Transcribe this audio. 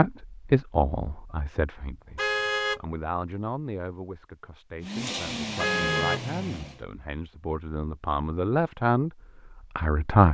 That is all, I said faintly. And with Algernon, the over-whisker crustacean, sat with the right hand, and Stonehenge supported in the palm of the left hand, I retired.